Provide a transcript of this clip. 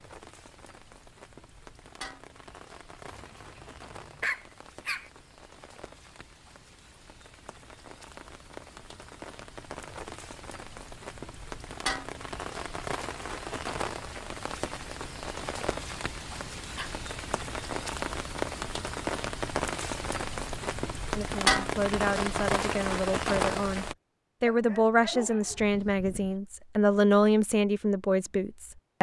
Floated out and settled again a little further on. There were the bulrushes and the Strand magazines, and the linoleum sandy from the boys' boots.